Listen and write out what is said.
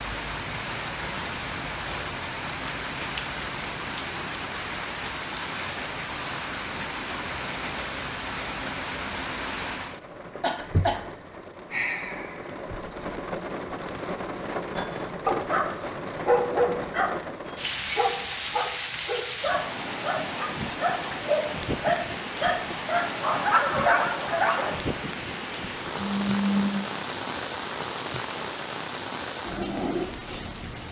(no speech)